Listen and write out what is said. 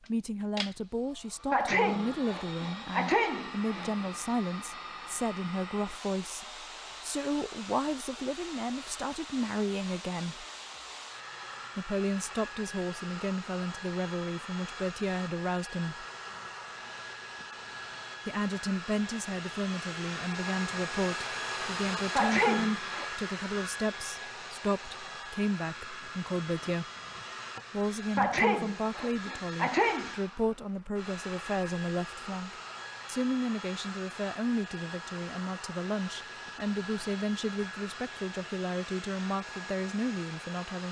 Meeting Helene at a ball, she stopped her in the middle of the room and, amid general silence, said in her gruff voice, "So, wives of living men have started marrying again." Napoleon stopped his horse and again fell into the reverie from which Berthier had aroused him. The adjutant bent his head affirmatively and began to report. The Emperor turned from him, took a couple of steps, stopped, came back, and called Berthier. Walsingham had come from Barclay de Tolly to report on the progress of affairs on the left flank. Assuming the negation to refer only to the victory and not to the lunch, M. de Bussy ventured with respectful jocularity to remark that there is no reason for not having